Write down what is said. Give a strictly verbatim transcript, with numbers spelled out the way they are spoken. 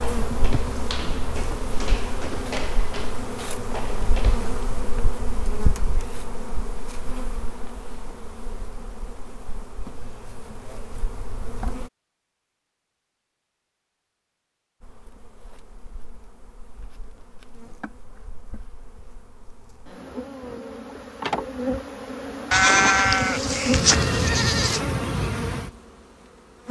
(no speech)